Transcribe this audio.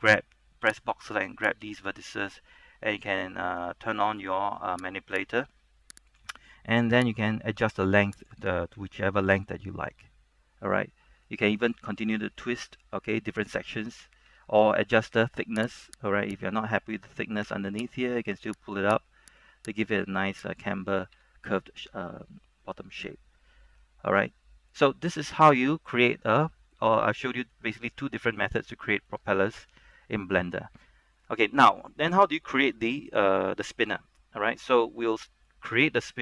press box select and grab these vertices, and you can turn on your manipulator, and then you can adjust the length to whichever length that you like. Alright, you can even continue to twist, okay, different sections, or adjust the thickness. Alright, if you're not happy with the thickness underneath here, you can still pull it up to give it a nice camber curved bottom shape. Alright, so this is how you create I showed you basically two different methods to create propellers in Blender. Okay, now then how do you create the spinner? Alright, so we'll create the spinner